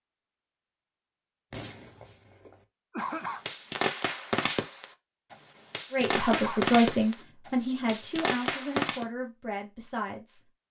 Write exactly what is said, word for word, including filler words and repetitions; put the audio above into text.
Great public rejoicing, and he had two ounces and a quarter of bread besides.